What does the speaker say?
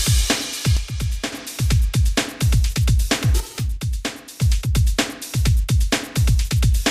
(no speech)